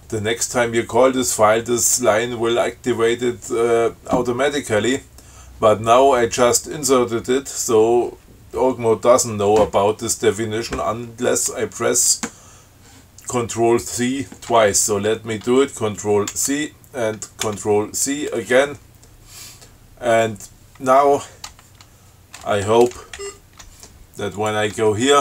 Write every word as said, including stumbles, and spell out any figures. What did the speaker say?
The next time you call this file, this line will activate it uh, automatically, but now I just inserted it, so org mode doesn't know about this definition unless I press control C twice. So let me do it, control C and control C again, and now I hope that when I go here